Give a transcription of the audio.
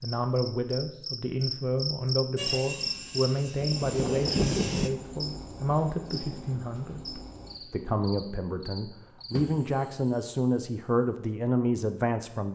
The number of widows of the infirm and of the poor who were maintained by the oblations of the faithful amounted to 1,500. The coming of Pemberton, leaving Jackson as soon as he heard of the enemy's advance from